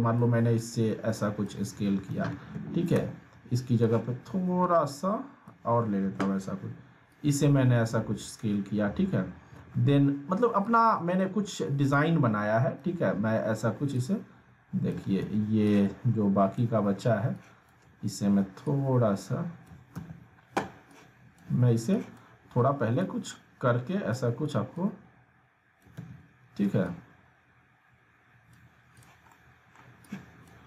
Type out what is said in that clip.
मान लो मैंने इससे ऐसा कुछ स्केल किया, ठीक है, इसकी जगह पे थोड़ा सा और ले लेता हूँ ऐसा कुछ, इसे मैंने ऐसा कुछ स्केल किया, ठीक है। देन मतलब अपना मैंने कुछ डिज़ाइन बनाया है, ठीक है। मैं ऐसा कुछ इसे देखिए, ये जो बाकी का बच्चा है इसे मैं थोड़ा सा, मैं इसे थोड़ा पहले कुछ करके ऐसा कुछ आपको, ठीक है,